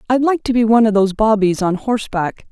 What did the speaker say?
I'd like to be one of those bobbies on horseback